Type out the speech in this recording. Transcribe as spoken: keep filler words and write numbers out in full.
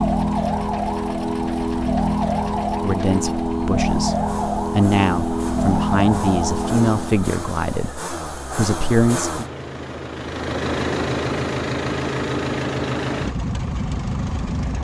were dense bushes, and now, from behind these, a female figure glided, whose appearance